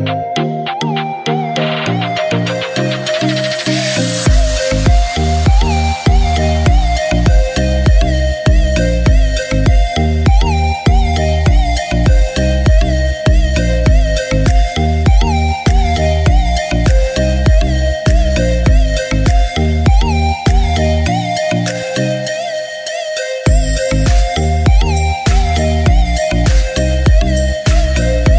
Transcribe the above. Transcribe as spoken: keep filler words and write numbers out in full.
(no speech)